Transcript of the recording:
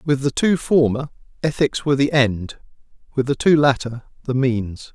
With the two former, ethics were the end, with the two latter, the means.